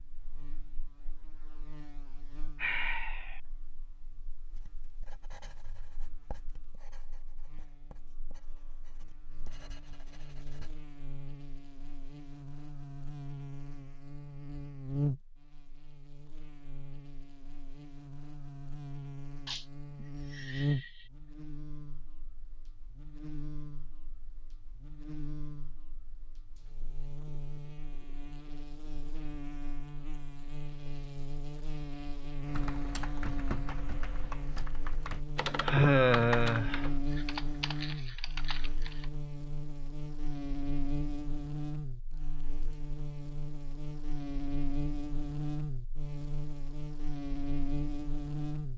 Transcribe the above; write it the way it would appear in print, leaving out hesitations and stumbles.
(no speech)